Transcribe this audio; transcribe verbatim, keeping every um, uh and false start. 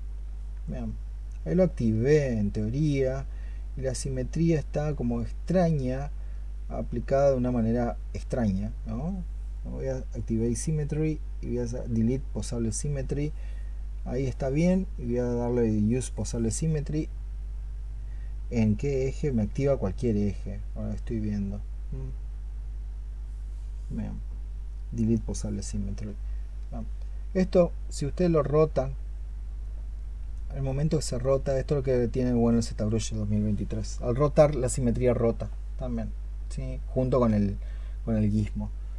Vean, ahí lo activé en teoría y la simetría está como extraña, aplicada de una manera extraña, ¿no? Voy a activar Symmetry y voy a hacer Delete Posable Symmetry. Ahí está bien, y voy a darle Use Posable Symmetry. ¿En qué eje? Me activa cualquier eje. Ahora estoy viendo. Vean. Delete Posable Symmetry. Esto, si ustedes lo rotan, al momento que se rota, esto es lo que tiene bueno el ZBrush dos mil veintitrés. Al rotar, la simetría rota también, ¿sí? Junto con el, con el gizmo.